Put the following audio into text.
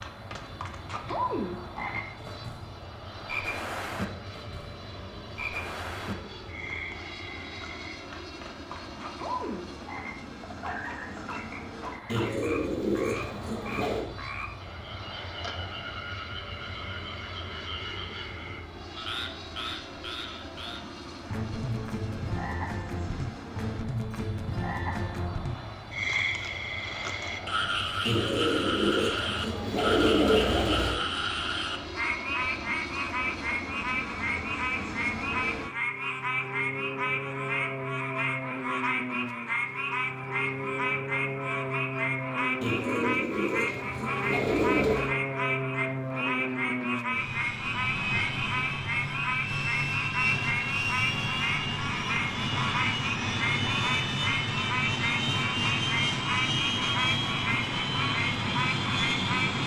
(no speech)